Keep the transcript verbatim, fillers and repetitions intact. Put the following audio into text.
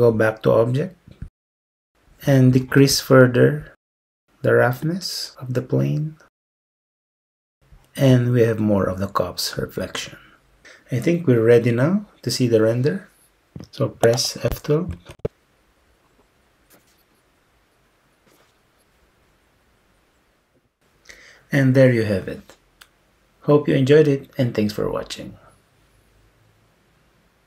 Go back to object and decrease further the roughness of the plane. And we have more of the cups reflection. I think we're ready now to see the render. So press F twelve. And there you have it. Hope you enjoyed it, and thanks for watching.